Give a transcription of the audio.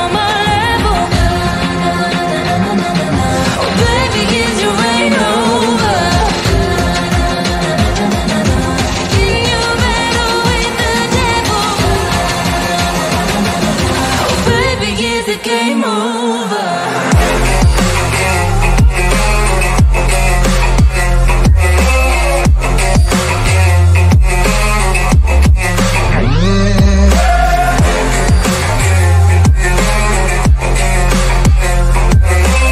Game over.